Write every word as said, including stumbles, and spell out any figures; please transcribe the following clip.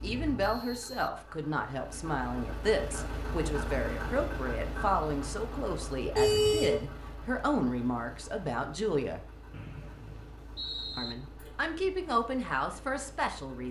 Even Belle herself could not help smiling at this, which was very appropriate, following so closely as a kid her own remarks about Julia. I'm keeping open house for a special reason.